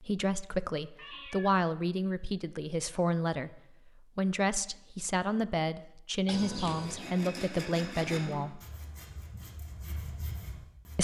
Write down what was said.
He dressed quickly, the while reading repeatedly his foreign letter. When dressed, he sat on the bed, chin in his palms, and looked at the blank bedroom wall.